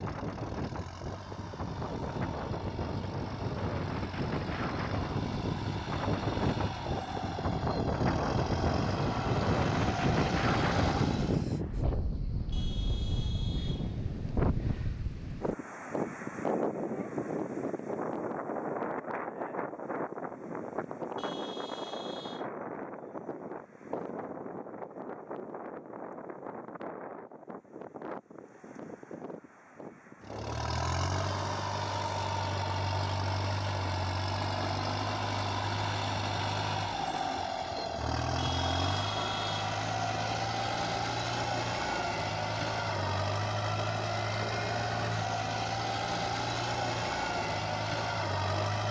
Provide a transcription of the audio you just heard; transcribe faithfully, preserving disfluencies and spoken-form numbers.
(no speech)